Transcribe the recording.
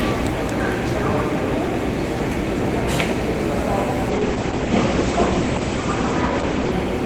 (no speech)